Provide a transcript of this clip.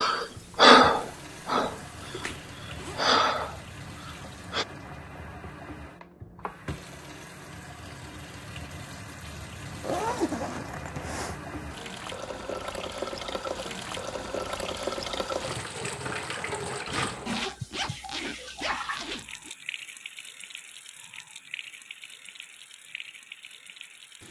(no speech)